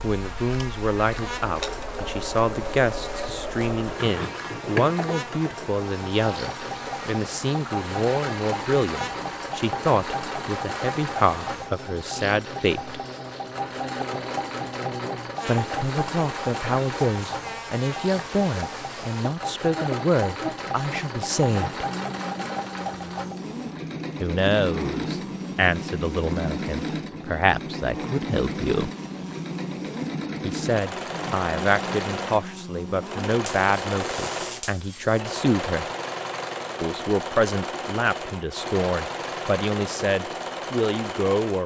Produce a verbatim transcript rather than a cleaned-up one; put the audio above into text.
When rooms were lighted up, and she saw the guests streaming in, one more beautiful than the other, and the scene grew more and more brilliant, she thought with a heavy heart of her sad fate. But at twelve o'clock their power goes, and if you have borne it, and not spoken a word, I shall be saved." "Who knows?" answered the little Mannikin. "Perhaps I could help you." He said, "I have acted incautiously, but for no bad motive," and he tried to soothe her. Those who were present laughed him to scorn, but he only said, "Will you go, or